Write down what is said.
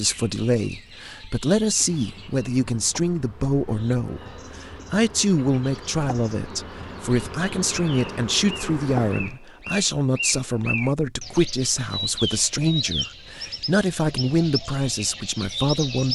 for delay, but let us see whether you can string the bow or no. I too will make trial of it, for if I can string it and shoot through the iron, I shall not suffer my mother to quit this house with a stranger, not if I can win the prizes which my father won